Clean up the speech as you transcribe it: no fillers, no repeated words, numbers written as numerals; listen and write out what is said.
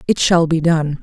It shall be done.